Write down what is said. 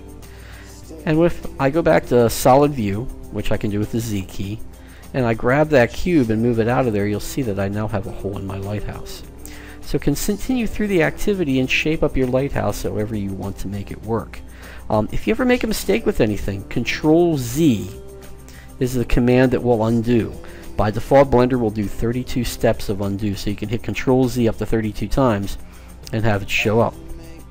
And I go back to solid view, which I can do with the Z key, and I grab that cube and move it out of there, you'll see that I now have a hole in my lighthouse. So continue through the activity and shape up your lighthouse however you want to make it work. If you ever make a mistake with anything, Control Z is the command that will undo. By default, Blender will do 32 steps of undo, so you can hit Control Z up to 32 times and have it show up.